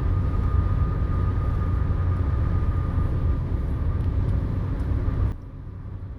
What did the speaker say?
(no speech)